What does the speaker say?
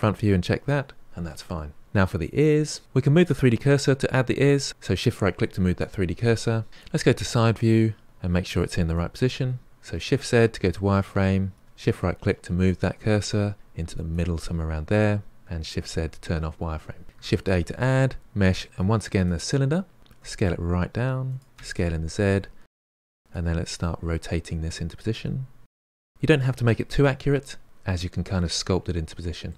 front view and check that, and that's fine. Now for the ears, we can move the 3D cursor to add the ears, so shift right click to move that 3D cursor. Let's go to side view and make sure it's in the right position. So shift Z to go to wireframe, shift right click to move that cursor into the middle somewhere around there, and shift Z to turn off wireframe. Shift A to add, mesh, and once again the cylinder, scale it right down, scale in the Z, and then let's start rotating this into position. You don't have to make it too accurate, as you can kind of sculpt it into position.